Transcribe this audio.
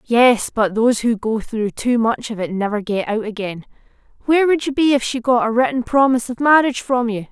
Yes, but those who go through too much of it never get out again. Where would you be if she got a written promise of marriage from you?